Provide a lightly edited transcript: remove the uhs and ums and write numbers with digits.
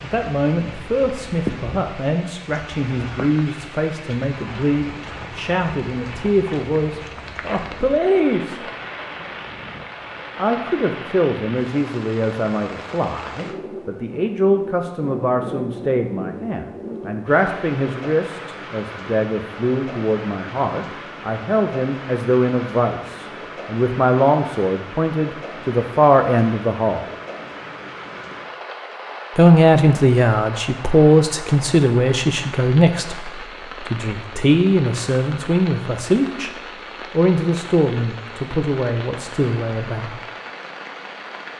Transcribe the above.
At that moment, Firth Smith got up and, scratching his bruised face to make it bleed, shouted in a tearful voice, "Oh, please!" I could have killed him as easily as I might a fly, but the age-old custom of Barsoom stayed my hand, and grasping his wrist as the dagger flew toward my heart, I held him as though in a vice, and with my longsword pointed to the far end of the hall. Going out into the yard, she paused to consider where she should go next. To drink tea in the servants' wing with Vasilich, or into the storeroom to put away what still lay about.